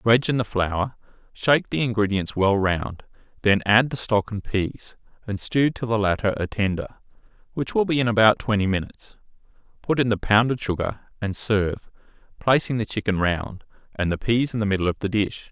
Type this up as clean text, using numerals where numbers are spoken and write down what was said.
Wedge in the flour, shake the ingredients well round, then add the stock and peas, and stew till the latter are tender, which will be in about 20 minutes. Put in the pounded sugar and serve, placing the chicken round and the peas in the middle of the dish.